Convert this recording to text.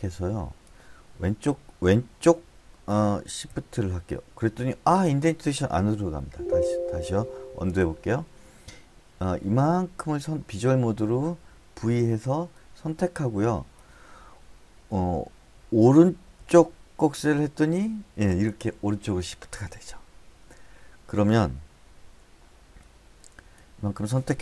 해서요. 왼쪽 시프트를 할게요. 그랬더니 인덴테이션 안으로 갑니다. 다시요. 언두 해볼게요. 이만큼을 비주얼 모드로 V해서 선택하고요. 오른쪽 꼭지를 했더니 이렇게 오른쪽으로 시프트가 되죠. 그러면 이만큼 선택해